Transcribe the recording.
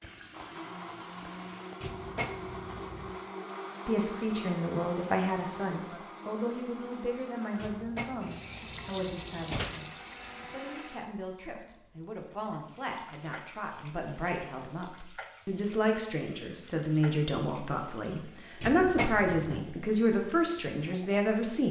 Happiest creature in the world if I had a son. Although he was no bigger than my husband's thumb, I would be silent then. Suddenly Cap'n Bill tripped and would have fallen flat had not Trot and Button Bright held him up. "You dislike strangers," said the Major Domo thoughtfully, "and that surprises me, because you are the first strangers they have ever seen.